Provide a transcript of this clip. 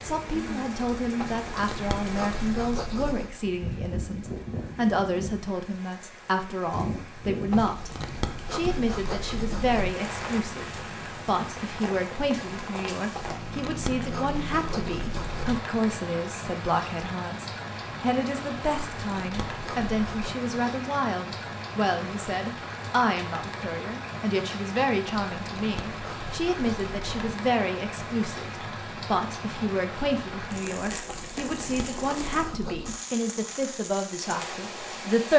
Some people had told him that, after all, American girls were exceedingly innocent, and others had told him that, after all, they were not. She admitted that she was very exclusive, but if he were acquainted with New York, he would see that one had to be. Of course it is, said Blockhead Hans, and it is the best kind. Evidently she was rather wild. Well, he said, I am not a courier, and yet she was very charming to me. She admitted that she was very exclusive, but if he were acquainted with New York, he would see that one had to be. It is the fifth above the chapter. The third